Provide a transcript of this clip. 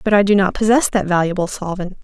but I do not possess that valuable solvent.